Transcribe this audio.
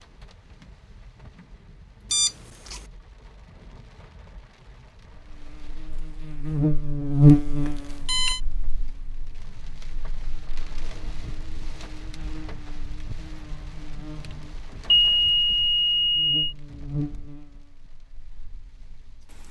(no speech)